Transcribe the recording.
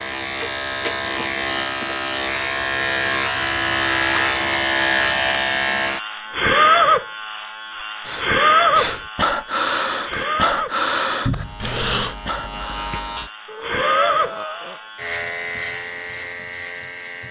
(no speech)